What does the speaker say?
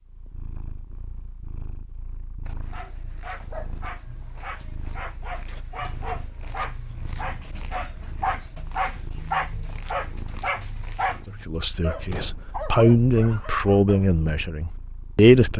Circular staircase. Pounding, probing and measuring. There is